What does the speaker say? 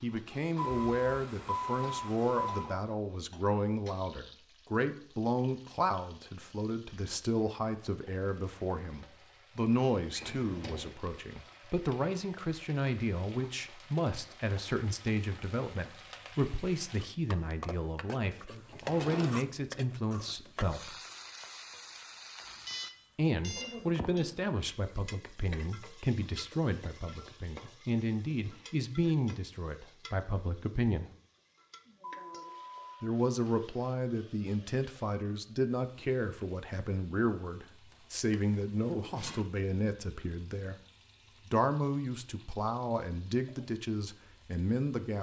He became aware that the furnace roar of the battle was growing louder. Great blown clouds had floated to the still heights of air before him. The noise, too, was approaching. But the rising Christian ideal, which must, at a certain stage of development, replace the heathen ideal of life, already makes its influence felt. And what has been established by public opinion can be destroyed by public opinion, and indeed is being destroyed by public opinion. There was a reply that the intent fighters did not care for what happened rearward, saving that no hostile bayonets appeared there. Dharmu used to plow and dig the ditches and mend the gaps